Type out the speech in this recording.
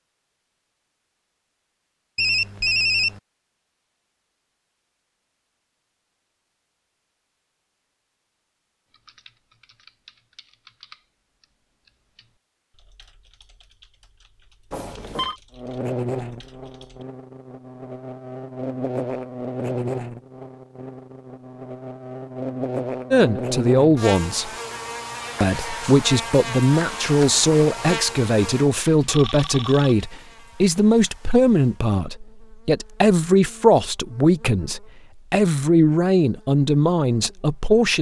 Turn to the old ones, which is but the natural soil excavated or filled to a better grade, is the most permanent part. Yet every frost weakens, every rain undermines a portion